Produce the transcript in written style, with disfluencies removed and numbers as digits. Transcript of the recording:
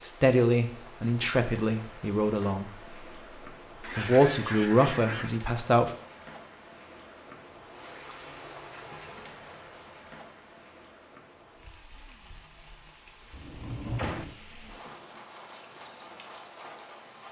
Steadily and intrepidly he rode along. The water grew rougher as he passed out.